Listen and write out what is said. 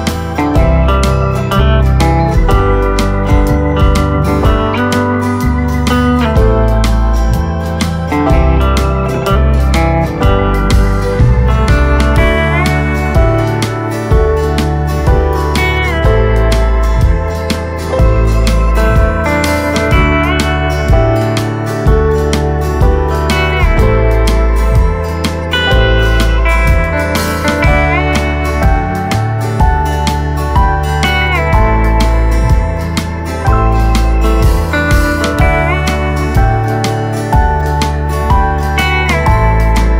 (no speech)